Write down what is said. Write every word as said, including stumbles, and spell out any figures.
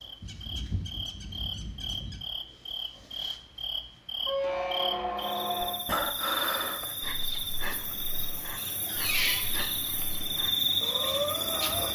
(no speech)